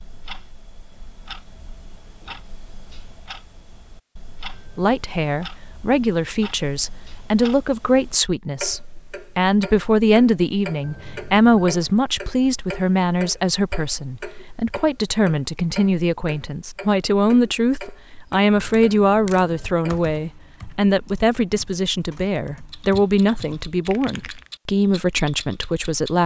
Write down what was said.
Light hair, regular features, and a look of great sweetness. And before the end of the evening, Emma was as much pleased with her manners as her person, and quite determined to continue the acquaintance. "Why, to own the truth, I am afraid you are rather thrown away, and that with every disposition to bear, there will be nothing to be borne." Scheme of retrenchment, which was at last